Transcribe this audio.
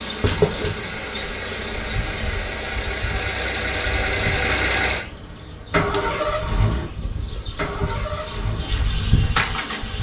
(no speech)